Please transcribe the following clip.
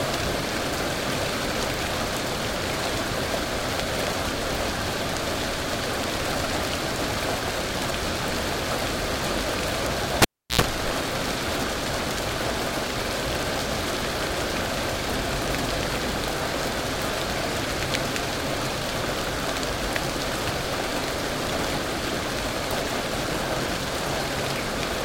(no speech)